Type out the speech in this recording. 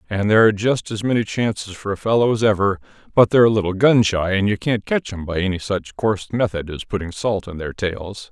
and there are just as many chances for a fellow as ever, but they're a little gun-shy, and you can't catch 'em by any such coarse method as putting salt in their tails.